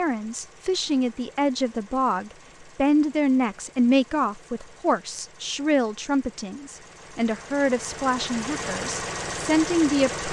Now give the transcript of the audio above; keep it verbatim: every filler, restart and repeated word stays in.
herons, fishing at the edge of the bog, bend their necks and make off with hoarse, shrill trumpetings, and a herd of splashing heifers, scenting the